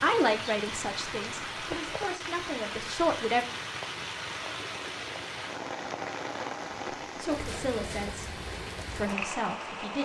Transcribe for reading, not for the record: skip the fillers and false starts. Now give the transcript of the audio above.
I like writing such things, but of course nothing of the sort would ever... So Priscilla says, for himself, if he did